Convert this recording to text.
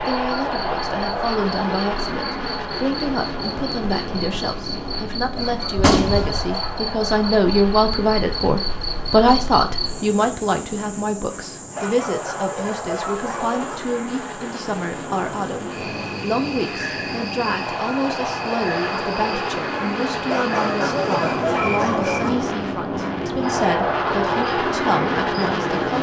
There are a lot of books that have fallen down by accident. Bring them up and put them back in their shelves. I've not left you any legacy, because I know you're well provided for. But I thought you might like to have my books. The visits of Eustace were confined to a week in the summer or autumn. Long weeks that dragged almost as slowly as the bath chair in which the Armand was drawn along the sunny seafront. It's been said that he could tell at once the